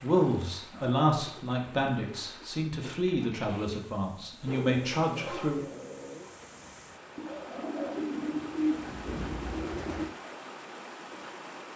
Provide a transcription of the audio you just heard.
Wolves, alas, like bandits, seem to flee the traveller's advance, and you may trudge through